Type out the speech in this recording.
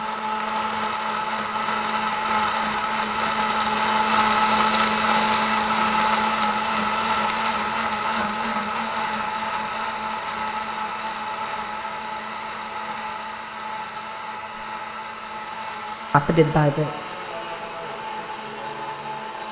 profited by the